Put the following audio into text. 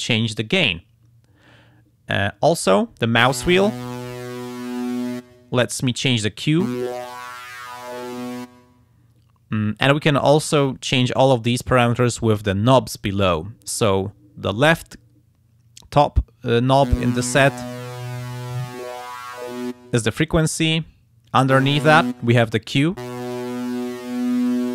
change the gain. Also, the mouse wheel lets me change the Q. And we can also change all of these parameters with the knobs below. So the left top knob in the set is the frequency. Underneath that, we have the Q.